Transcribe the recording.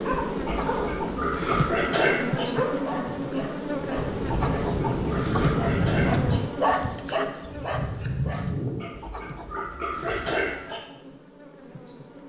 (no speech)